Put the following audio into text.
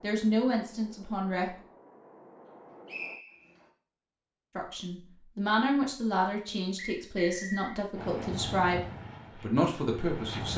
There's no instance upon reconstruction. The manner in which the latter change takes place is not difficult to describe. But not for the purpose of